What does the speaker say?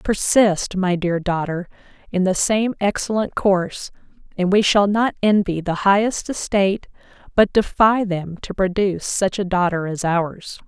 Persist, my dear daughter, in the same excellent course, and we shall not envy the highest estate, but defy them to produce such a daughter as ours.